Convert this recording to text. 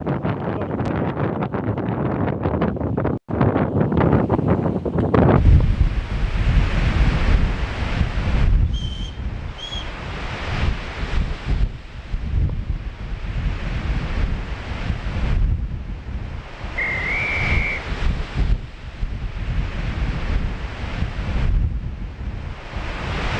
(no speech)